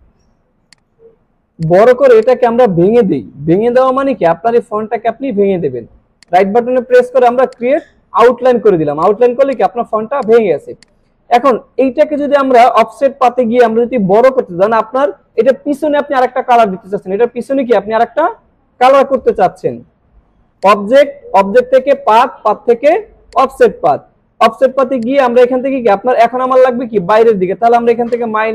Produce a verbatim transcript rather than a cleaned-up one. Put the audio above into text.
বড় করে এটাকে আমরা ভেঙে দেই। ভেঙে দেওয়া মানে কি আপনার এই ফন্টটাকে আপনি ভেঙে দেবেন। রাইট বাটনে প্রেস করে আমরা ক্রিয়েট আউটলাইন করে দিলাম। আউটলাইন করলে কি আপনার ফন্টটা ভেঙে গেছে। এখন এইটাকে যদি আমরা অফসেট পাতে গিয়ে আমরা যদি বড় করতে চান, আপনার এটা পিছনে আপনি আরেকটা কালার দিতে চাচ্ছেন, এটা পিছনে কি আপনি আরেকটা কালার করতে চাচ্ছেন, অবজেক্ট অবজেক্ট থেকে পাত, পাত থেকে অফসেট পাত, অফসেট পাতে গিয়ে আমরা এখান থেকে কি আপনার এখন আমার লাগবে কি বাইরের দিকে, তাহলে আমরা এখান থেকে মাইনাস